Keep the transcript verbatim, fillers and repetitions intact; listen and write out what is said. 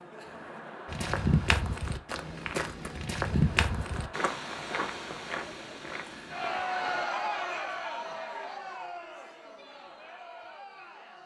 (no speech)